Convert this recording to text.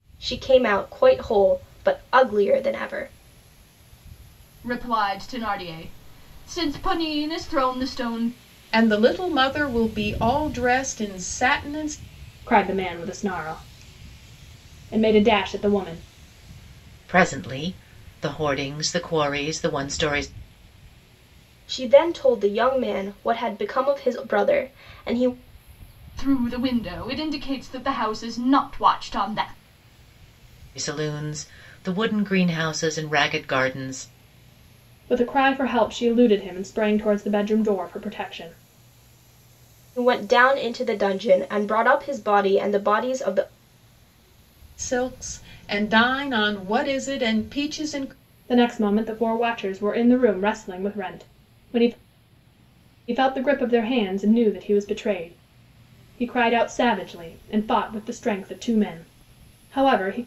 She came out quite whole, but uglier than ever, replied Thénardier, since Ponine has thrown the stone. And the little mother will be all dressed in satin and... cried the man with a snarl, and made a dash at the woman. Presently, the hoardings, the quarries, the one-stories... She then told the young man what had become of his brother, and he... Through the window, it indicates that the house is not watched on that. The saloons, the wooden greenhouses and ragged gardens... With a cry for help, she eluded him and sprang towards the bedroom door for protection. He went down into the dungeon and brought up his body and the bodies of the silks and dine on what is it and peaches and... The next moment the 4 watchers were in the room wrestling with Rent. When he felt the grip of their hands and knew that he was betrayed. He cried out savagely and fought with the strength of 2 men. However, he